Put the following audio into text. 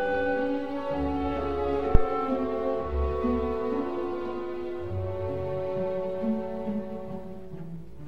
(no speech)